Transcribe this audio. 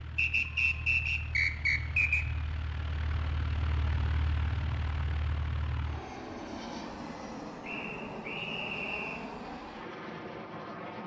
(no speech)